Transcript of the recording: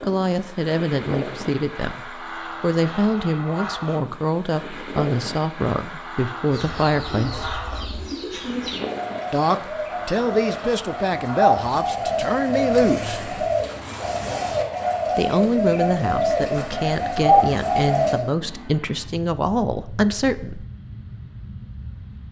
Goliath had evidently preceded them, for they found him once more curled up on the soft rug before the fireplace. "Doc, tell these pistol-packing bellhops to turn me loose." The only room in the house that we can't get in, and the most interesting of all, I'm certain.